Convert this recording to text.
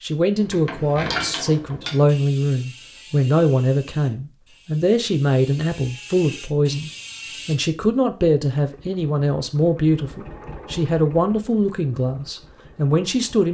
She went into a quiet, secret, lonely room where no one ever came, and there she made an apple full of poison. And she could not bear to have anyone else more beautiful. She had a wonderful looking glass, and when she stood in